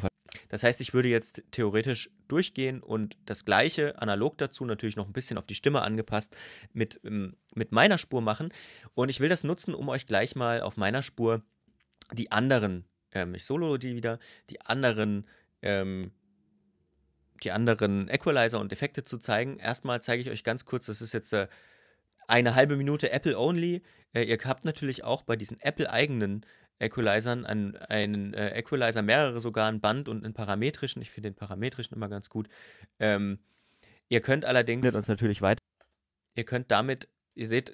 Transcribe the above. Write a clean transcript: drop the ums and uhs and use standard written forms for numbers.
Das heißt, ich würde jetzt theoretisch durchgehen und das Gleiche analog dazu, natürlich noch ein bisschen auf die Stimme angepasst, mit meiner Spur machen. Und ich will das nutzen, um euch gleich mal auf meiner Spur die anderen, ich solo die wieder, die anderen Equalizer und Effekte zu zeigen. Erstmal zeige ich euch ganz kurz, das ist jetzt eine halbe Minute Apple Only. Ihr habt natürlich auch bei diesen Apple-eigenen Equalizern einen Equalizer, mehrere sogar, einen Band und einen parametrischen. Ich finde den parametrischen immer ganz gut. Ihr könnt allerdings uns natürlich weiter. Ihr könnt damit, ihr seht,